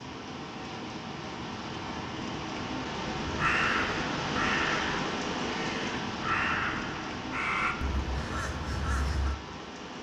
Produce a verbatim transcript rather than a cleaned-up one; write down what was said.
(no speech)